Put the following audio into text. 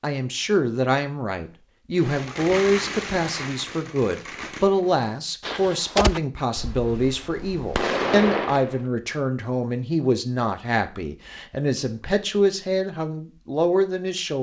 I am sure that I am right. You have glorious capacities for good, but alas, corresponding possibilities for evil. Then Ivan returned home, and he was not happy, and his impetuous head hung lower than his shoulders.